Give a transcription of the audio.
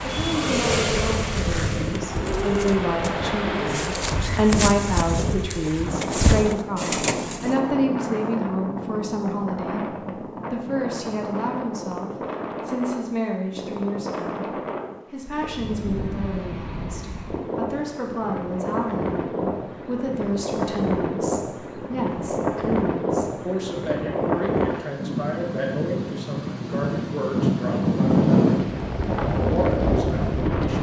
And white trees, and wipe out the trees, straight across. Enough that he was leaving home for a summer holiday. The first he had allowed himself since his marriage 3 years ago. His passions moved thoroughly past. A thirst for blood was allied with a thirst for tenderness. Yes, tenderness. In the course of that inquiry, it transpired that owing to some guarded words dropped by the